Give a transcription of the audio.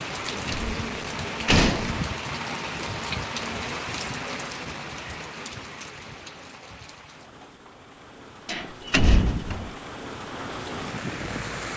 (no speech)